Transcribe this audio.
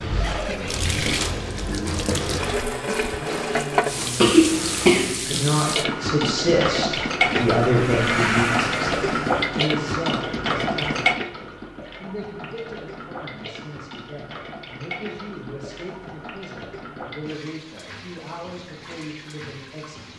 Do not subsist the other thing in itself. And if you get to the point of this together, and it gives you to escape from the prison, there will be a few hours before you should have been executed.